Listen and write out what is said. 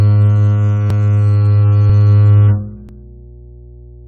(no speech)